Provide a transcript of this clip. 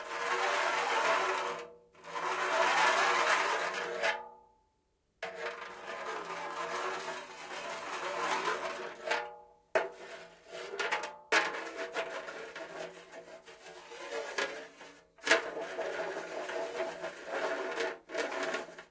(no speech)